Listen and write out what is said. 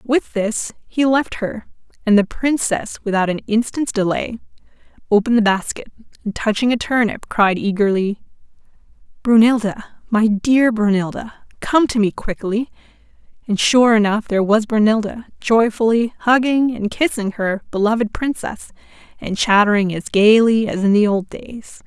With this, he left her, and the princess, without an instant's delay, opened the basket, and touching a turnip, cried eagerly, "Brunhilde, my dear Brunhilde, come to me quickly." And sure enough, there was Brunhilde, joyfully hugging and kissing her beloved princess, and chattering as gaily as in the old days.